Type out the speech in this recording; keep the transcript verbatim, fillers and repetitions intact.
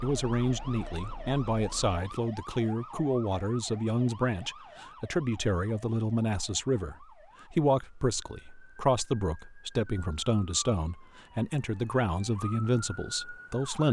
It was arranged neatly, and by its side flowed the clear, cool waters of Young's Branch, a tributary of the Little Manassas River. He walked briskly, crossed the brook, stepping from stone to stone, and entered the grounds of the Invincibles. Though slender,